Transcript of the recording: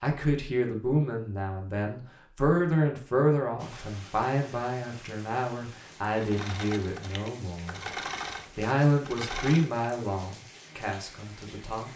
I could hear the boomin' now and then, further and further off, and by and by, after an hour, I didn't hear it no more. The island was 3 mile long, Cask on to the top.